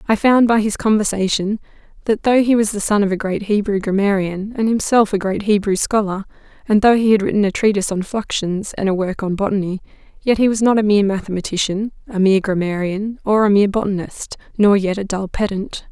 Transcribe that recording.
I found by his conversation that though he was the son of a great Hebrew grammarian and himself a great Hebrew scholar, and though he had written a treatise on fluxions and a work on botany, yet he was not a mere mathematician, a mere grammarian, or a mere botanist, nor yet a dull pedant.